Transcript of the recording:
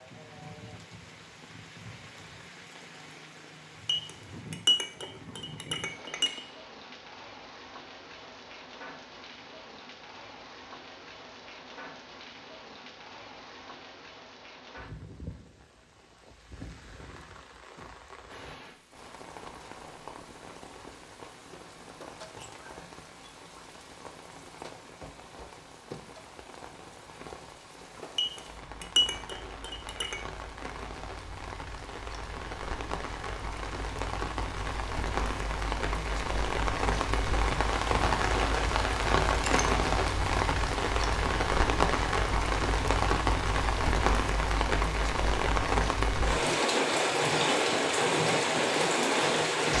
(no speech)